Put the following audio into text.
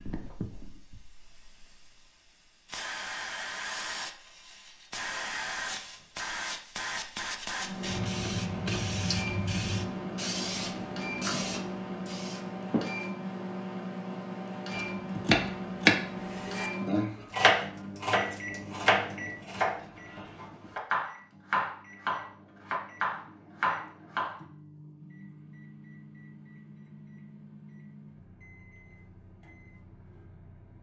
(no speech)